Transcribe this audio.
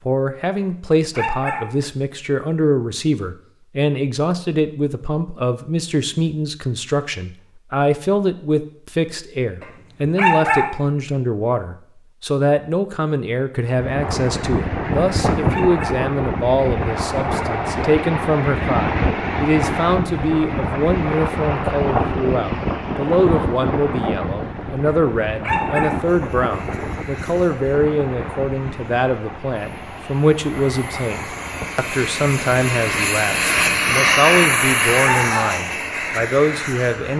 For having placed a pot of this mixture under a receiver and exhausted it with a pump of Mr. Smeaton's construction, I filled it with fixed air, and then left it plunged under water, so that no common air could have access to it. Thus, if you examine a ball of this substance taken from her thigh, it is found to be of one uniform color throughout. The load of one will be yellow, another red, and a third brown, the color varying according to that of the plant from which it was obtained. After some time has elapsed, it must always be borne in mind by those who have any